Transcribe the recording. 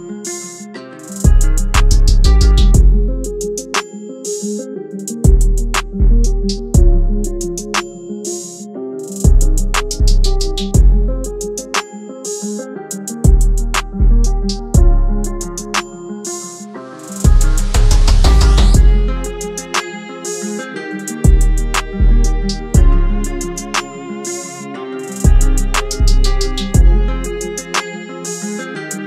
(no speech)